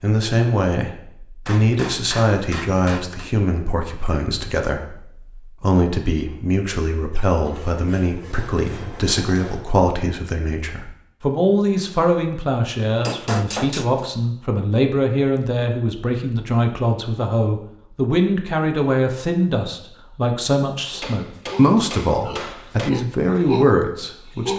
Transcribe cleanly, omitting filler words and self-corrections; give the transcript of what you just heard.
In the same way, the need of society drives the human porcupines together, only to be mutually repelled by the many prickly, disagreeable qualities of their nature. From all these furrowing ploughshares, from the feet of oxen, from a labourer here and there who was breaking the dry clods with a hoe, the wind carried away a thin dust like so much smoke. Most of all, at these very words, which